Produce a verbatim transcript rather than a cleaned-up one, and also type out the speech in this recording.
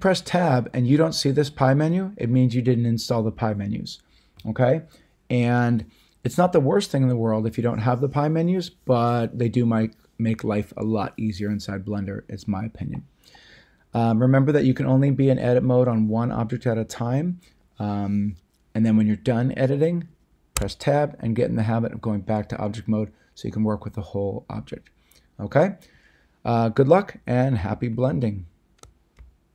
press tab and you don't see this Pi menu, it means you didn't install the Pi menus, okay? And it's not the worst thing in the world if you don't have the Pi menus, but they do make, make life a lot easier inside Blender, it's my opinion. Um, remember that you can only be in edit mode on one object at a time. Um, and then when you're done editing, press tab and get in the habit of going back to object mode so you can work with the whole object. Okay? Uh, good luck and happy blending.